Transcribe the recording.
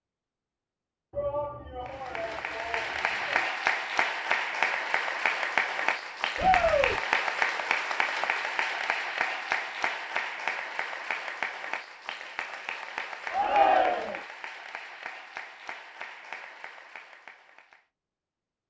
(no speech)